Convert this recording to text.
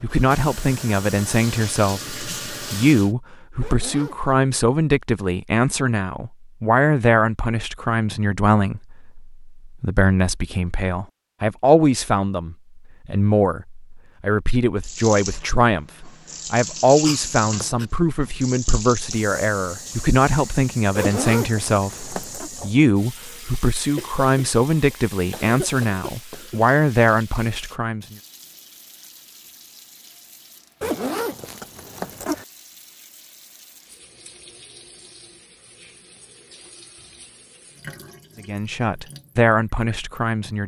You could not help thinking of it and saying to yourself, you, who pursue crime so vindictively, answer now. Why are there unpunished crimes in your dwelling? The Baroness became pale. I have always found them, and more. I repeat it with joy, with triumph. I have always found some proof of human perversity or error. You could not help thinking of it and saying to yourself, you, who pursue crime so vindictively, answer now. Why are there unpunished crimes in your... Again shut. There are unpunished crimes in your